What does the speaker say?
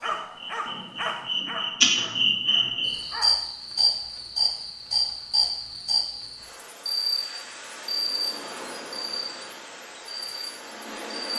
(no speech)